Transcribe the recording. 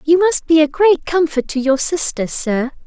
You must be a great comfort to your sister, sir.